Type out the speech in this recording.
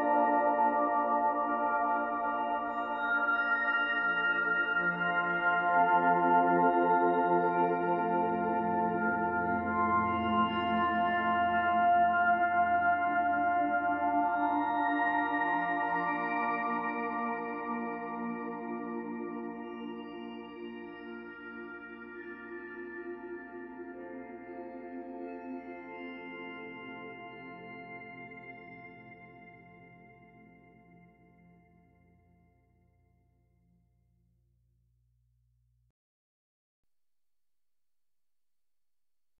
(no speech)